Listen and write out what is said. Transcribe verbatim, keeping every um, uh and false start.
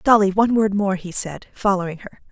"Dolly, one word more," he said, following her.